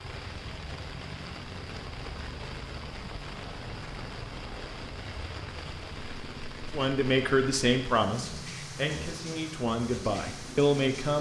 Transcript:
One to make her the same promise, and kissing each one goodbye. Ill may come.